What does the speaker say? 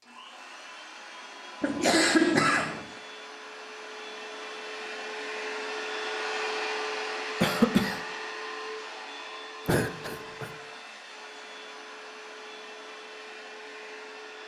(no speech)